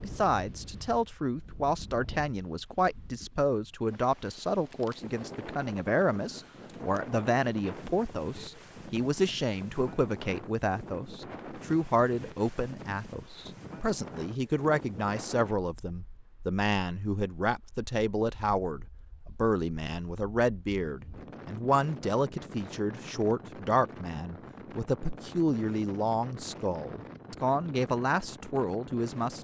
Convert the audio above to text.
Besides, to tell truth, whilst D'Artagnan was quite disposed to adopt a subtle course against the cunning of Aramis, or the vanity of Porthos, he was ashamed to equivocate with Athos, true-hearted, open Athos. Presently he could recognize several of them. The man who had rapped the table at Howard, a burly man with a red beard, and one delicate-featured, short, dark man with a peculiarly long skull. Gascoyne gave a last twirl to his moustache.